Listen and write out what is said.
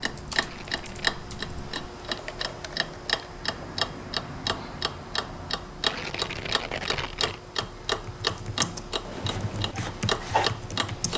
(no speech)